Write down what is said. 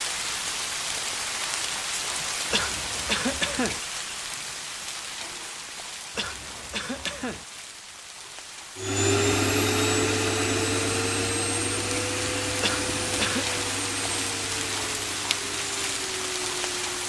(no speech)